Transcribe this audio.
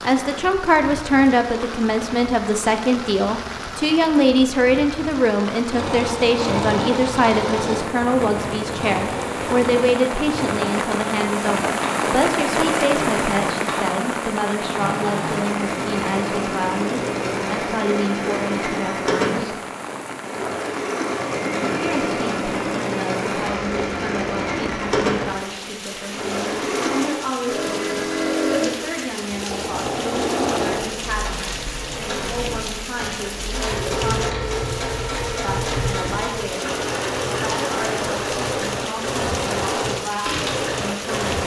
As the trump card was turned up at the commencement of the second deal, 2 young ladies hurried into the room and took their stations on either side of Mrs. Colonel Wugsby's chair, where they waited patiently until the hand was over. "Bless your sweet face, my pet," she said, the mother's strong love filling her keen eyes with wildness, as Cloudy leaned forward and took out her ears. "You're sweet, my love," replied Mrs. Colonel Wugsby, tapping her daughter's cheek with her finger, "and you're always good." The third young man on the box looked at her and was happy, and the old woman's time to explain the problem. Thus, in a light way,